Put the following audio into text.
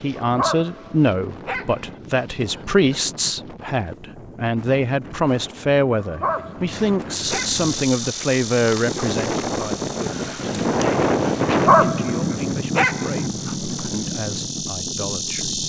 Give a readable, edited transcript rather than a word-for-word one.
He answered, no, but that his priests had, and they had promised fair weather. Methinks something of the flavour represented by the food into your English was brave and as idolatry.